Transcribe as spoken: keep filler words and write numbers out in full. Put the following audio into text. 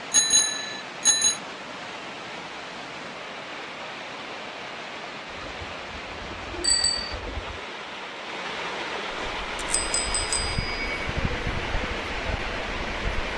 (no speech)